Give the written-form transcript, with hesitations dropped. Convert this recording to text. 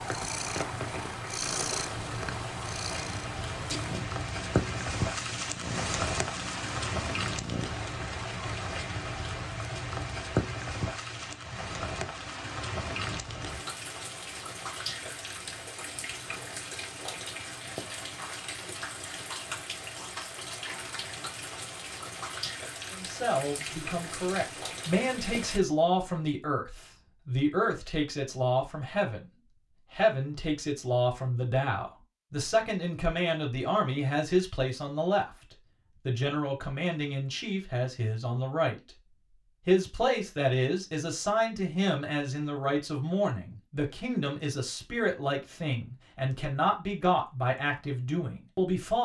Themselves become correct. Man takes his law from the earth. The earth takes its law from heaven. Heaven takes its law from the Tao. The second in command of the army has his place on the left. The general commanding in chief has his on the right. His place, that is assigned to him as in the rites of mourning. The kingdom is a spirit-like thing and cannot be got by active doing. It will be fought